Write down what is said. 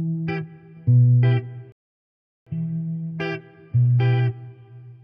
(no speech)